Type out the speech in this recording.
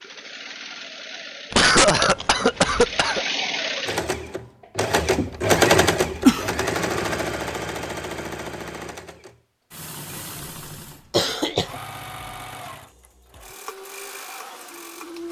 (no speech)